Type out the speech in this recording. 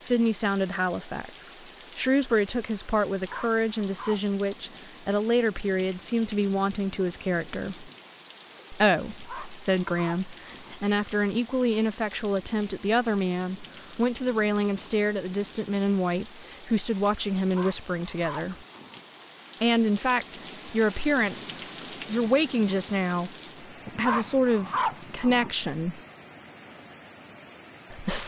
Sidney sounded Halifax. Shrewsbury took his part with a courage and decision which, at a later period, seemed to be wanting to his character. "Oh," said Graham, and after an equally ineffectual attempt at the other man, went to the railing and stared at the distant men in white, who stood watching him and whispering together. "And, in fact, your appearance, your waking just now, has a sort of connection."